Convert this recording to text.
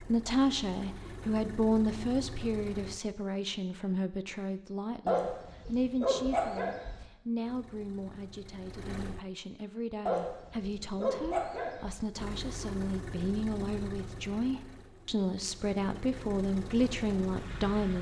Natasha, who had borne the first period of separation from her betrothed lightly, and even cheerfully, now grew more agitated and impatient every day. "Have you told her?" asked Natasha, suddenly beaming all over with joy. Spread out before them, glittering like diamonds.